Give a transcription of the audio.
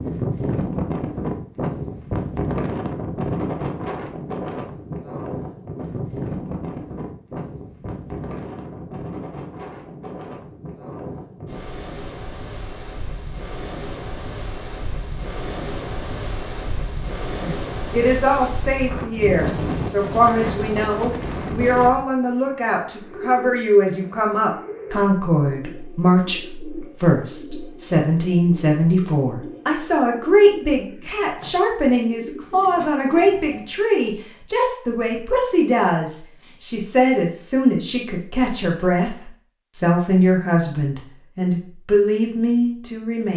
It is all safe here, so far as we know. We are all on the lookout to cover you as you come up. Concord, March 1st, 1774. I saw a great big cat sharpening his claws on a great big tree, just the way Pussy does, she said as soon as she could catch her breath. Self and your husband, and believe me to remain.